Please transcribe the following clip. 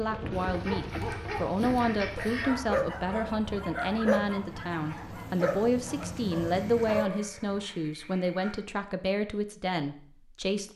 lacked wild meat, for Onawandah proved himself a better hunter than any man in the town, and the boy of 16 led the way on his snowshoes when they went to track a bear to its den, chased